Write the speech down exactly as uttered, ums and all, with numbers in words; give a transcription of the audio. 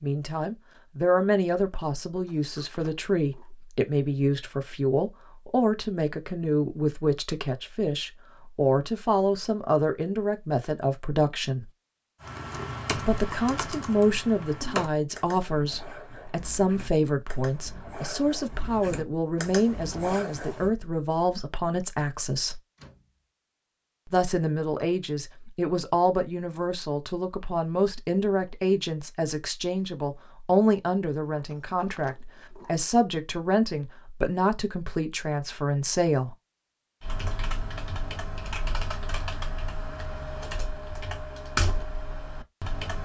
Meantime, there are many other possible uses for the tree. It may be used for fuel, or to make a canoe with which to catch fish, or to follow some other indirect method of production. But the constant motion of the tides offers, at some favored points, a source of power that will remain as long as the earth revolves upon its axis. Thus in the Middle Ages it was all but universal to look upon most indirect agents as exchangeable only under the renting contract, as subject to renting but not to complete transfer and sale.